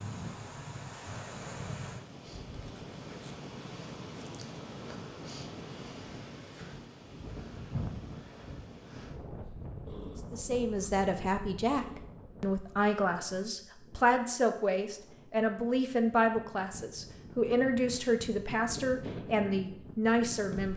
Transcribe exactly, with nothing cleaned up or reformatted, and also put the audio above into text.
It's the same as that of Happy Jack. With eyeglasses, plaid silk waist, and a belief in Bible classes, who introduced her to the pastor and the nicer members